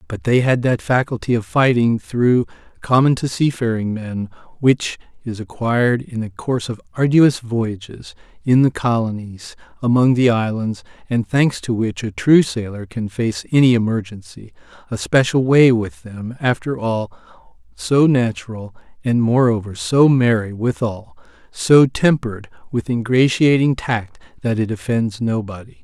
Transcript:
but they had that faculty of fighting through common to seafaring men, which is acquired in the course of arduous voyages in the colonies, among the islands, and thanks to which a true sailor can face any emergency. A special way with them, after all, so natural, and moreover so merry withal, so tempered with ingratiating tact that it offends nobody.